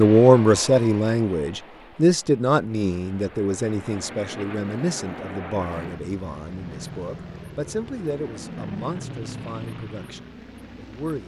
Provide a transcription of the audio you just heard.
The warm Rossetti language, this did not mean that there was anything specially reminiscent of the Bard of Avon in this book, but simply that it was a monstrous fine production, worthy